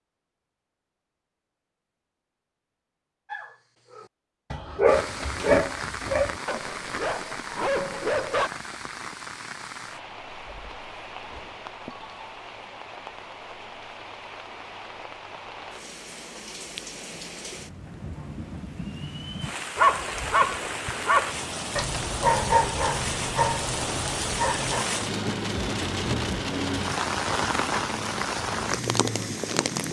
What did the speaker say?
(no speech)